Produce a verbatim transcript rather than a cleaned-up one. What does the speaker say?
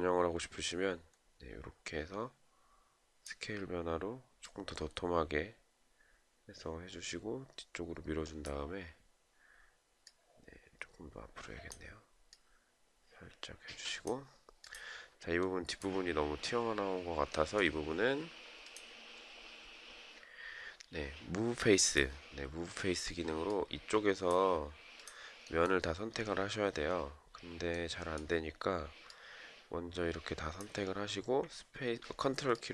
변형을 하고 싶으시면 네, 이렇게 해서 스케일 변화로 조금 더 도톰하게 해서 해주시고 뒤쪽으로 밀어준 다음에 네, 조금 더 앞으로 해야겠네요. 살짝 해주시고, 자, 이 부분 뒷부분이 너무 튀어나온 것 같아서 이 부분은 네, 무브 페이스, 네, 무브 페이스 기능으로 이쪽에서 면을 다 선택을 하셔야 돼요. 근데 잘 안되니까 먼저 이렇게 다 선택을 하시고 스페이스 컨트롤 키로